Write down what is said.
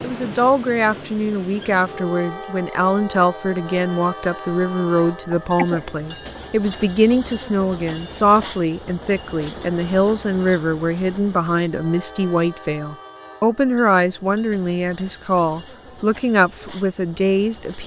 It was a dull grey afternoon a week afterward when Alan Telford again walked up the river road to the Palmer place. It was beginning to snow again, softly and thickly, and the hills and river were hidden behind a misty white veil. Opened her eyes wonderingly at his call, looking up with a dazed,